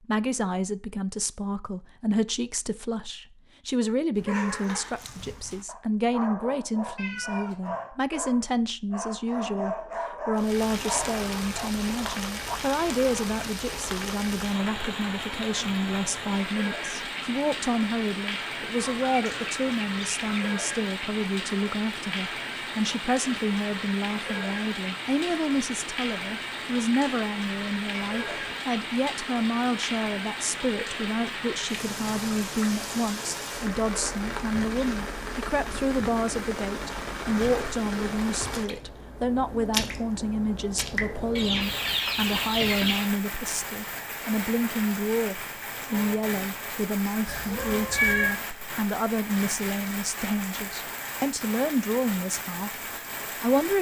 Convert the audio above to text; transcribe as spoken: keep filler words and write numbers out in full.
Maggie's eyes had begun to sparkle and her cheeks to flush. She was really beginning to instruct the gypsies and gaining great influence over them. Maggie's intentions, as usual, were on a larger scale than Tom imagined. Her ideas about the gypsy had undergone a rapid modification in the last five minutes. He walked on hurriedly, but was aware that the two men were standing still, probably to look after her, and she presently heard them laughing loudly. Amiable Missus Tulliver, who was never angry in her life, had yet her mild share of that spirit without which she could hardly have been at once a Dodson and a woman. He crept through the bars of the gate and walked on with new spirit, though not without haunting images of Apollyon and a highwayman with a pistol, and a blinking dwarf in yellow with a knife from ear to ear, and other miscellaneous dangers. And to learn drawing this half, I wonder if